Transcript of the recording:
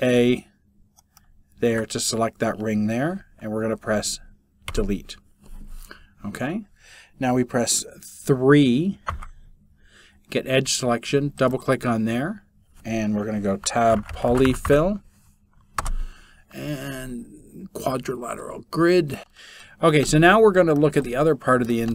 A there to select that ring there, and we're going to press delete. Okay, now we press 3, get edge selection, double click on there, and we're going to go tab polyfill and quadrilateral grid. Okay, so now we're going to look at the other part of the